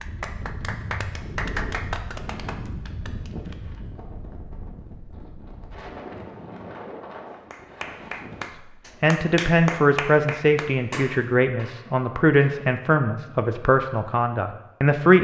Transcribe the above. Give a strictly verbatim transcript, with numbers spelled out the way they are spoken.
and to depend for his present safety and future greatness on the prudence and firmness of his personal conduct. In the free